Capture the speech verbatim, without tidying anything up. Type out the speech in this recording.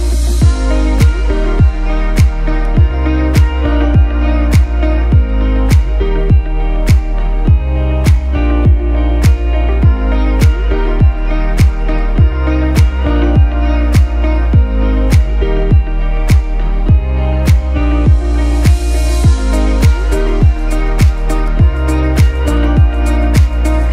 (no speech)